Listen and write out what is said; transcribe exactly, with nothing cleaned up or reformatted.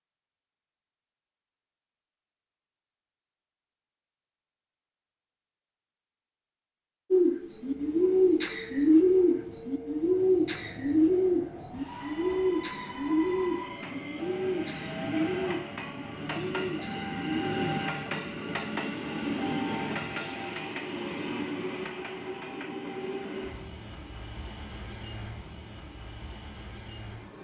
(no speech)